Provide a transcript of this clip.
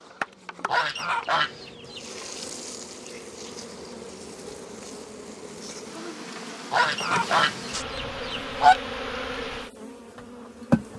(no speech)